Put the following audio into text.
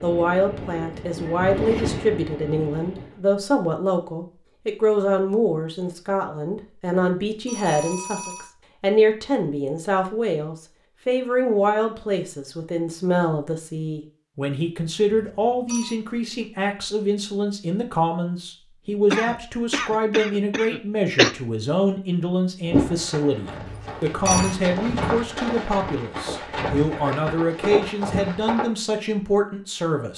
The wild plant is widely distributed in England, though somewhat local. It grows on moors in Scotland and on Beachy Head in Sussex, and near Tenby in South Wales, favoring wild places within smell of the sea. When he considered all these increasing acts of insolence in the Commons, he was apt to ascribe them in a great measure to his own indolence and facility. The Commons had recourse to the populace, who on other occasions had done them such important service.